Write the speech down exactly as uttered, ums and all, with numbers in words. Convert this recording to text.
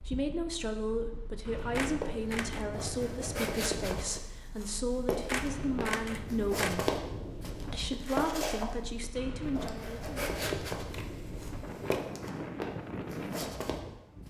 She made no struggle, but her eyes of pain and terror sought the speaker's face, and saw that he was the man Nolan. I should rather think that you stayed to enjoy it.